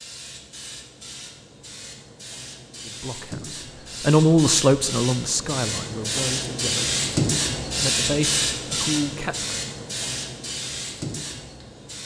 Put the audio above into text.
Blockhouse. And on all the slopes and along the skyline were rows of yellow trees, and at the base, a cool cat.